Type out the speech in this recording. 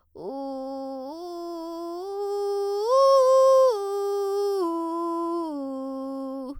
(no speech)